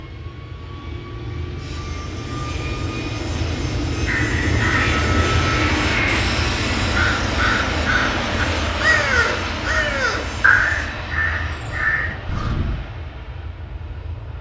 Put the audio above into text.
(no speech)